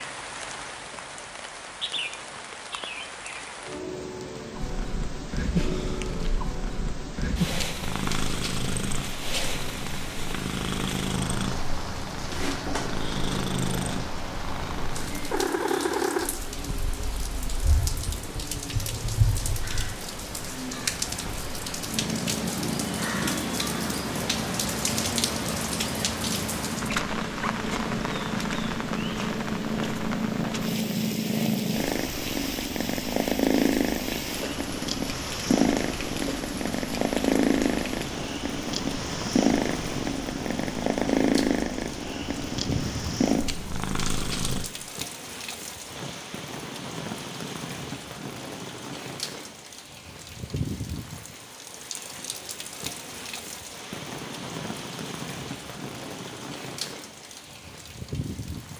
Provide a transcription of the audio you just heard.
(no speech)